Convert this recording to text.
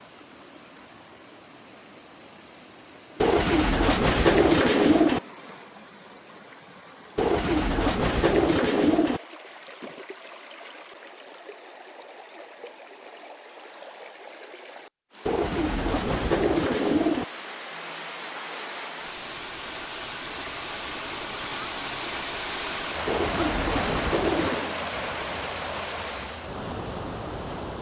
(no speech)